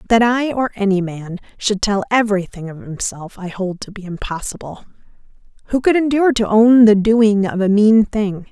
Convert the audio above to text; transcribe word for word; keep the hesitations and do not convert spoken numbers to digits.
That I or any man should tell everything of himself I hold to be impossible. Who could endure to own the doing of a mean thing?